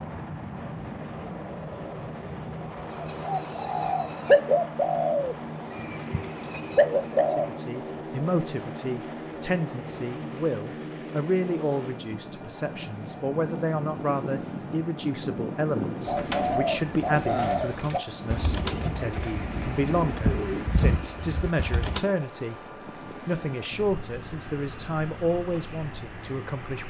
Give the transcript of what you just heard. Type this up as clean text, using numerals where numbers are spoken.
Activity, emotivity, tendency, will are really all reduced to perceptions, or whether they are not rather irreducible elements which should be added to the consciousness, tempi can be longer, since 'tis the measure of eternity. Nothing is shorter, since there is time always wanting to accomplish